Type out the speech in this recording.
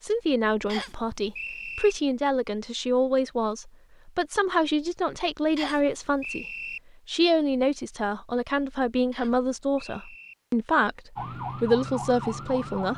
Cynthia now joined the party, pretty and elegant as she always was, but somehow she did not take Lady Harriet's fancy. She only noticed her on account of her being her mother's daughter. In fact, with a little surface playfulness,